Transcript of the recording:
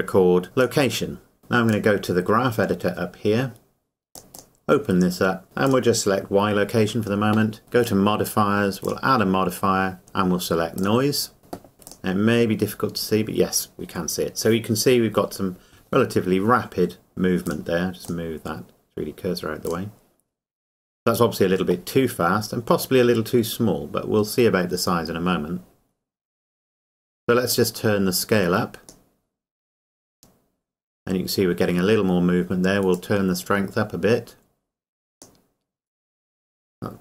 record location. Now I'm going to go to the graph editor up here, open this up, and we'll just select Y location for the moment. Go to modifiers, we'll add a modifier, and we'll select noise. It may be difficult to see, but yes, we can see it. So you can see we've got some relatively rapid movement there. Just move that 3D cursor out of the way. That's obviously a little bit too fast and possibly a little too small, but we'll see about the size in a moment. So let's just turn the scale up. And you can see we're getting a little more movement there. We'll turn the strength up a bit.